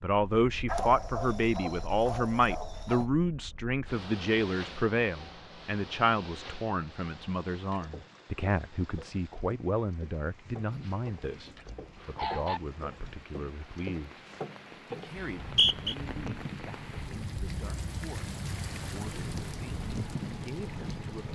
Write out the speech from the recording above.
But although she fought for her baby with all her might, the rude strength of the jailers prevailed, and the child was torn from its mother's arm. The cat, who could see quite well in the dark, did not mind this, but the dog was not particularly pleased. He carried the back into the dark forest, and gave them to a